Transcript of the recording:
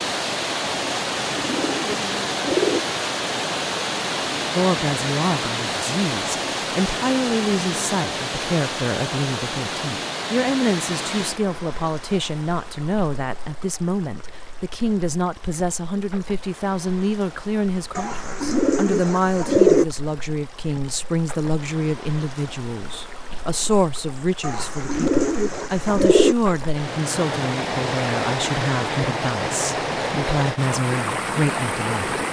Thorpe, as you are, diseased, entirely loses sight of the character of Louis XIV. Your Eminence is too skillful a politician not to know that, at this moment, the king does not possess 150,000 livres clear in his coffers. Under the mild heat of this luxury of kings springs the luxury of individuals, a source of riches for the people. I felt assured that in consulting with Colbert I should have good advice, replied Mazarin, greatly delighted.